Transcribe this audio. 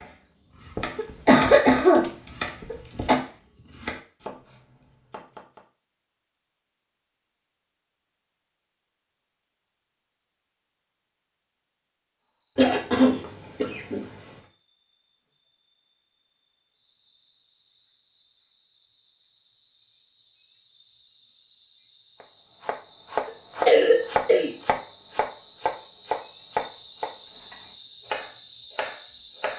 (no speech)